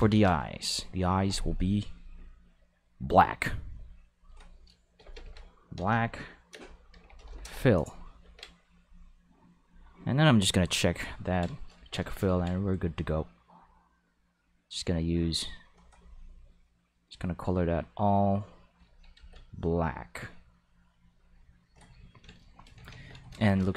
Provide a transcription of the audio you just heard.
for the eyes. The eyes will be black. Black. Fill. And then I'm just gonna check fill, and we're good to go. Just gonna color that all black. And look